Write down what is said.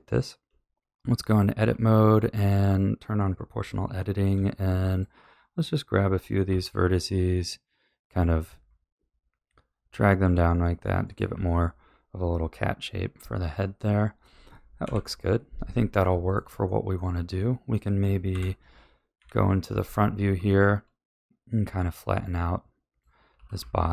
this. Let's go into edit mode and turn on proportional editing, and let's just grab a few of these vertices, kind of drag them down like that to give it more of a little cat shape for the head there. That looks good. I think that'll work for what we want to do. We can maybe go into the front view here and kind of flatten out this body.